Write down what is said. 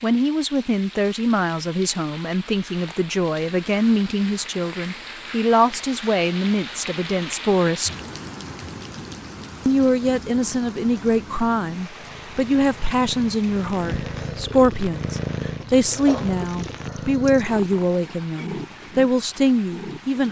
When he was within 30 miles of his home, and thinking of the joy of again meeting his children, he lost his way in the midst of a dense forest. "You are yet innocent of any great crime, but you have passions in your heart, scorpions. They sleep now. Beware how you awaken them. They will sting you, even